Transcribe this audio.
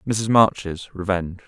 Mrs. March's Revenge.